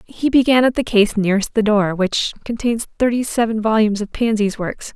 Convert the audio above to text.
He began at the case nearest the door, which contains 37 volumes of Pansy's works.